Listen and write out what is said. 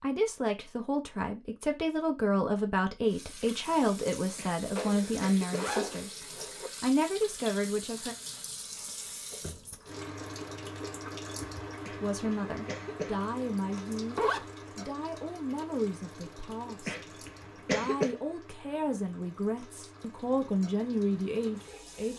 I disliked the whole tribe except a little girl of about 8, a child, it was said, of one of the unmarried sisters. I never discovered which of her was her mother. Die, my youth. Die all memories of the past. Die all cares and regrets. To call on January the 8th,